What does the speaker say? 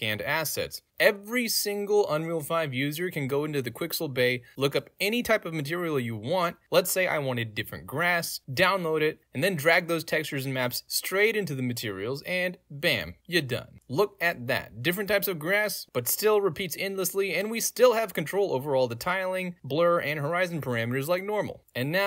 and assets. Every single Unreal 5 user can go into the Quixel Bay, look up any type of material you want. Let's say I wanted different grass, download it, and then drag those textures and maps straight into the materials, and bam, you're done. Look at that. Different types of grass, but still repeats endlessly, and we still have control over all the tiling, blur, and horizon parameters like normal. And now